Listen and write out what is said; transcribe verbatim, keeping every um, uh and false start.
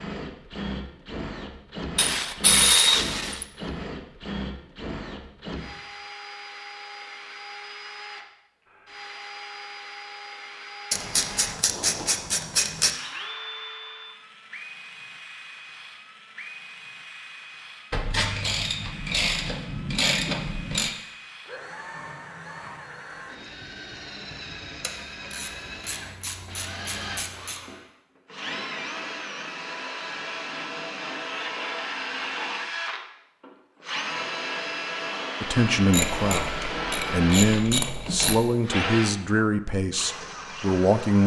Tension in the crowd, and men, slowing to his dreary pace, were walking